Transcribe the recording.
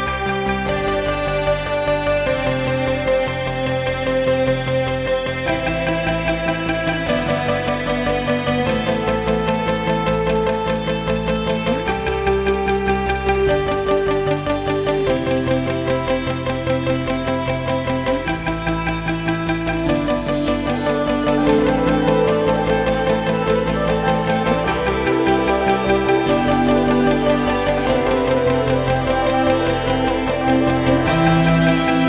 (no speech)